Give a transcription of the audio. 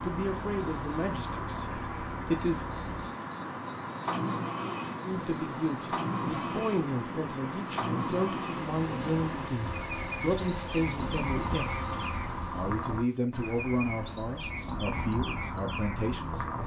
To be afraid of the magistrates. It is good to be guilty. This poignant contradiction returned to his mind again and again, notwithstanding every effort. Are we to leave them to overrun our forests, our fields, our plantations?